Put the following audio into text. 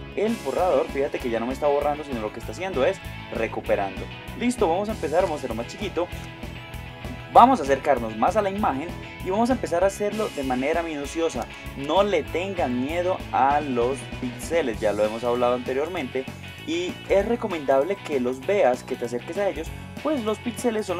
el borrador, fíjate que ya no me está borrando, sino lo que está haciendo es recuperando. Listo, vamos a empezar, vamos a hacerlo más chiquito. Vamos a acercarnos más a la imagen y vamos a empezar a hacerlo de manera minuciosa. No le tengan miedo a los píxeles, ya lo hemos hablado anteriormente. Y es recomendable que los veas, que te acerques a ellos, pues los píxeles son